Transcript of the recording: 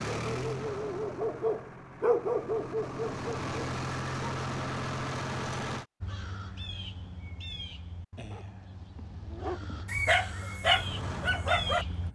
(no speech)